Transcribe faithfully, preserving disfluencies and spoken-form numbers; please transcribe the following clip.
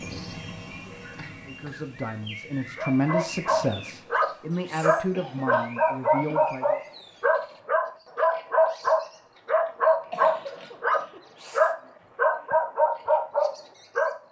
Acres of Diamonds and its tremendous success in the attitude of mind revealed by the